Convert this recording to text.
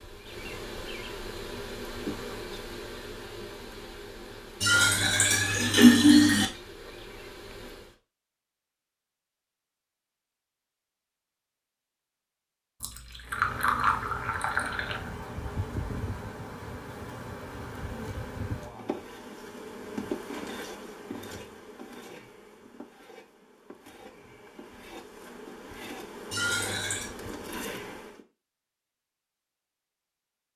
(no speech)